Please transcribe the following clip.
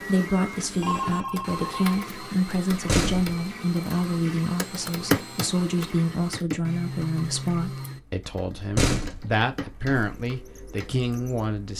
They brought this figure out before the king in presence of the general and of all the leading officers, the soldiers being also drawn up around the spot. They told him that apparently the king wanted to